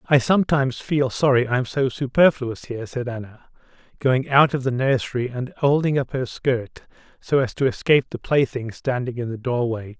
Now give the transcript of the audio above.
"I sometimes feel sorry I'm so superfluous here," said Anna, going out of the nursery and holding up her skirt so as to escape the plaything standing in the doorway